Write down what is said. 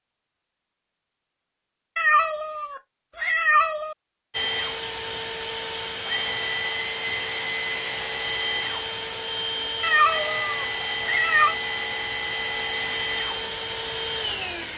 (no speech)